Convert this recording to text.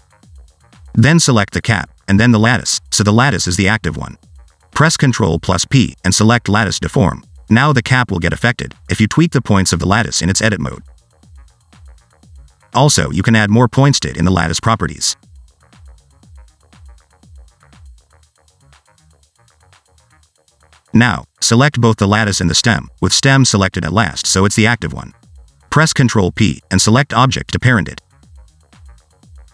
Then select the cap, and then the lattice, so the lattice is the active one. Press Ctrl+P and select Lattice Deform. Now the cap will get affected if you tweak the points of the lattice in its edit mode. Also, you can add more points to it in the lattice properties. Now, select both the lattice and the stem, with stem selected at last so it's the active one. Press Ctrl+P and select Object to parent it.